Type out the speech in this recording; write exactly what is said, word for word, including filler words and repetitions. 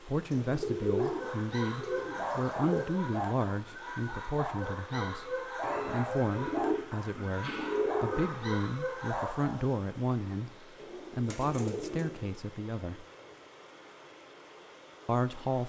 Porch and vestibule, indeed, were unduly large in proportion to the house, and formed, as it were, a big room with the front door at one end, and the bottom of the staircase at the other. Large hall